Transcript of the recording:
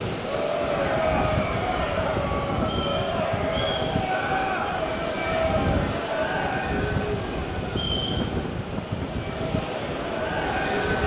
(no speech)